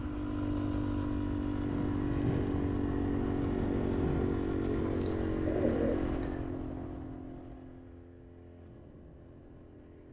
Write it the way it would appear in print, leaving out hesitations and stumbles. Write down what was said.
(no speech)